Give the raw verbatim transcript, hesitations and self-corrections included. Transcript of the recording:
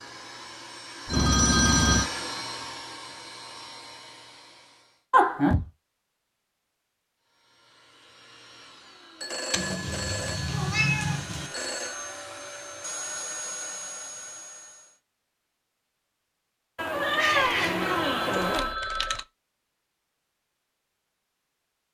Hah?